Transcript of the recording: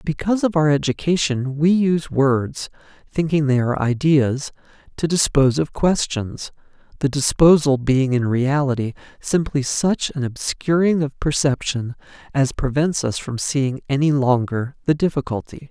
Because of our education, we use words, thinking they are ideas, to dispose of questions, the disposal being in reality simply such an obscuring of perception as prevents us from seeing any longer the difficulty.